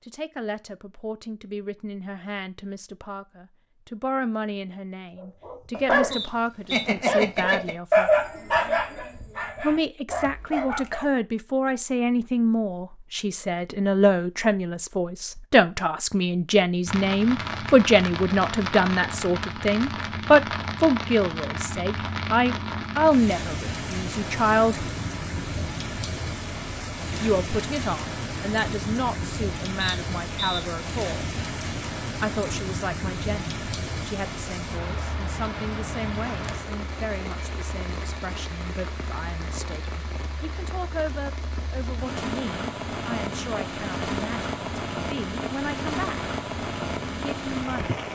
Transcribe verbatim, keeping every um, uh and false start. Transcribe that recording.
to take a letter purporting to be written in her hand to Mister Parker, to borrow money in her name, to get Mister Parker to think so badly of her. "Tell me exactly what occurred before I say anything more," she said in a low, tremulous voice. "Don't ask me in Jenny's name, for Jenny would not have done that sort of thing. But for Gilroy's sake, I, I'll never refuse you, child. You are putting it on, and that does not suit a man of my caliber at all." I thought she was like my Jenny. She had the same voice, and something the same ways, and very much the same expression, but I am mistaken. "We can talk over over what you mean. I am sure I cannot imagine what it could be when I come back. Give you money.